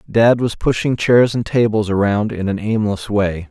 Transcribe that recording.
Dad was pushing chairs and tables around in an aimless way.